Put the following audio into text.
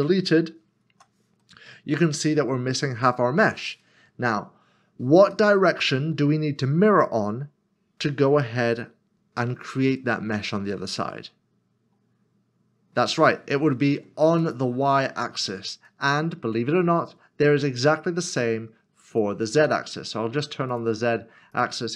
deleted, you can see that we're missing half our mesh. Now, what direction do we need to mirror on to go ahead and create that mesh on the other side? That's right, it would be on the y-axis, and believe it or not, there is exactly the same for the z-axis. So I'll just turn on the z-axis